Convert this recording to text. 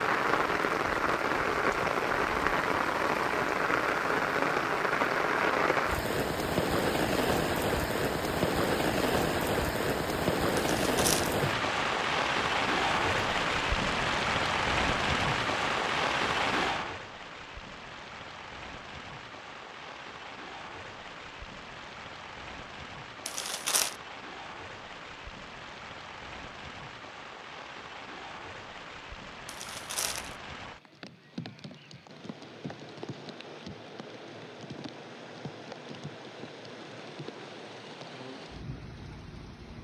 (no speech)